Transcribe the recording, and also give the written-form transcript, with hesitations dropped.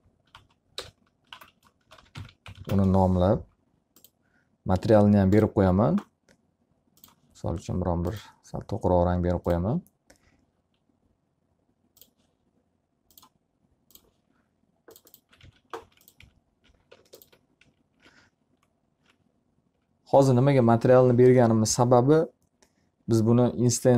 uni nomlab materialni ham berib qo'yaman. Misol uchun biron bir sal to'qroq rang berib qo'yaman. Hozir nimaga materialni berganimiz sababi, biz buni instance